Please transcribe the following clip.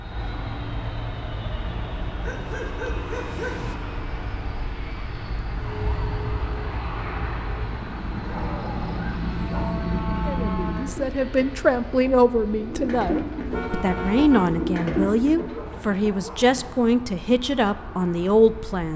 Enemies that have been trampling over me tonight. Put that rein on again, will you? For he was just going to hitch it up on the old plan.